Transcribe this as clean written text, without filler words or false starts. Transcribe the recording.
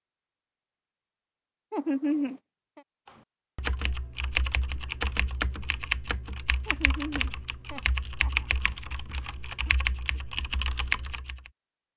(no speech)